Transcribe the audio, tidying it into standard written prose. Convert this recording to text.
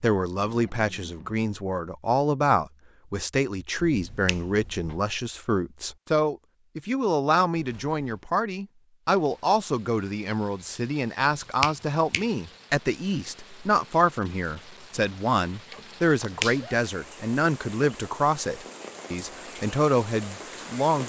There were lovely patches of greensward all about, with stately trees bearing rich and luscious fruits. So, if you will allow me to join your party, I will also go to the Emerald City and ask Oz to help me. At the east, not far from here, said one, there is a great desert, and none could live to cross it. And Toto had long